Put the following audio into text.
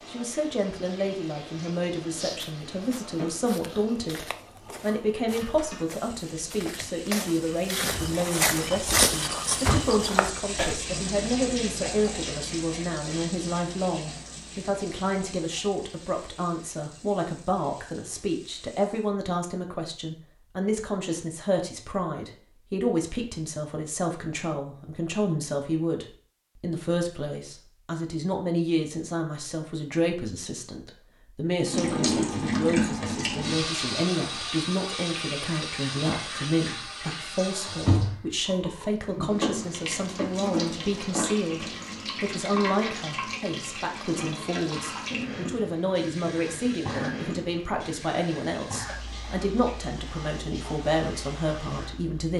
She was so gentle and ladylike in her mode of reception that her visitor was somewhat daunted, and it became impossible to utter the speech, so easy of arrangement with names and addresses. Mr. Thornton was conscious that he had never been so irritable as he was now in all his life long. He felt inclined to give a short, abrupt answer, more like a bark than a speech, to everyone that asked him a question, and this consciousness hurt his pride. He had always piqued himself on his self-control, and control himself he would. In the first place, as it is not many years since I myself was a draper's assistant, the mere circumstance that Rose's assistant notices any act does not alter the character of the act to me. That falsehood, which showed a fatal consciousness of something wrong and to be concealed, it was unlike her pace backwards and forwards, which would have annoyed his mother exceedingly if it had been practised by anyone else, and did not tend to promote any forbearance on her part, even to this